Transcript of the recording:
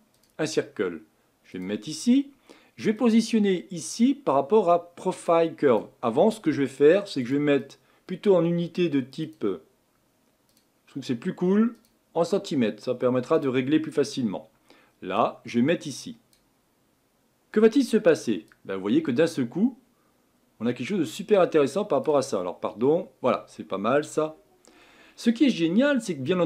un cercle. Je vais me mettre ici. Je vais positionner ici par rapport à Profile Curve. Avant, ce que je vais faire, c'est que je vais mettre plutôt en unité de type, je trouve que c'est plus cool, en centimètres. Ça permettra de régler plus facilement. Là, je vais mettre ici. Que va-t-il se passer? Vous voyez que d'un seul coup, on a quelque chose de super intéressant par rapport à ça. Alors pardon, voilà, c'est pas mal ça. Ce qui est génial, c'est que bien